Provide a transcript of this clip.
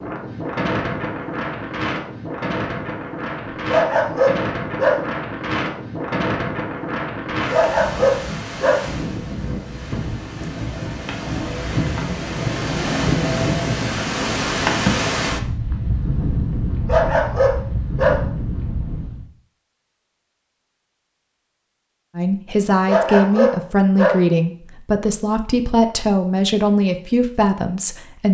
His eyes gave me a friendly greeting, but this lofty plateau measured only a few fathoms, and